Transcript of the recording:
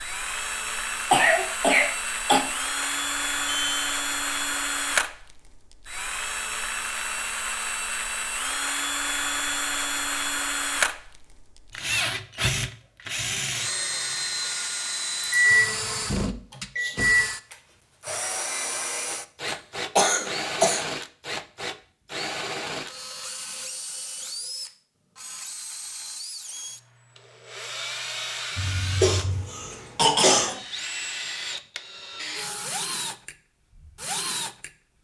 (no speech)